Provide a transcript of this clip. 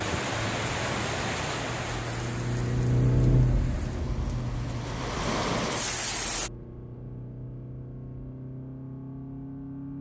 (no speech)